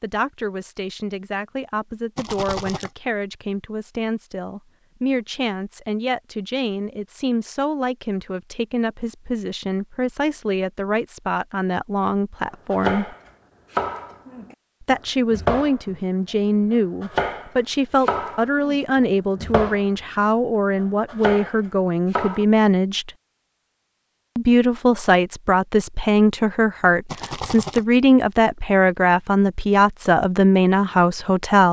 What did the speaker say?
The doctor was stationed exactly opposite the door when her carriage came to a standstill. Mere chance, and yet to Jane it seemed so like him to have taken up his position precisely at the right spot on that long platform. That she was going to him Jane knew, but she felt utterly unable to arrange how or in what way her going could be managed. Beautiful sights brought this pang to her heart since the reading of that paragraph on the piazza of the Mena House Hotel.